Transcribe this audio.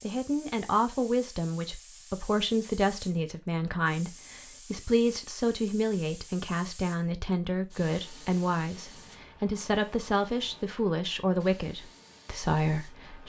The hidden and awful wisdom which apportions the destinies of mankind is pleased so to humiliate and cast down the tender, good, and wise, and to set up the selfish, the foolish, or the wicked. Sire,